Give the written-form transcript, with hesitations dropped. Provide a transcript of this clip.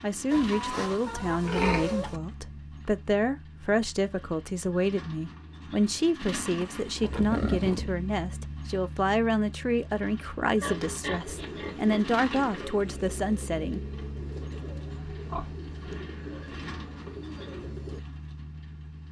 I soon reached the little town where the maiden dwelt, but there fresh difficulties awaited me. When she perceives that she cannot get into her nest, she will fly around the tree uttering cries of distress, and then dart off towards the sun setting.